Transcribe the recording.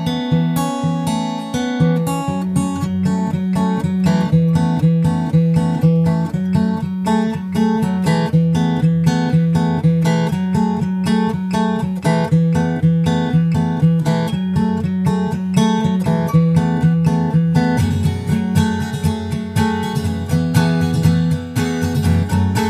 (no speech)